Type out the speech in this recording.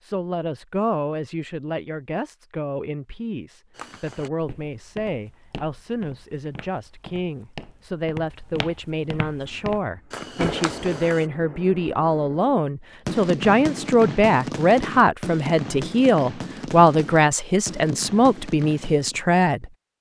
So let us go, as you should let your guests go, in peace, that the world may say, Alcinous is a just king. So they left the witch maiden on the shore, and she stood there in her beauty all alone, till the giant strode back, red hot from head to heel, while the grass hissed and smoked beneath his tread.